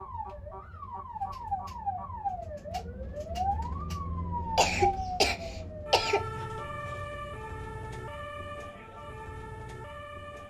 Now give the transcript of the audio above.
(no speech)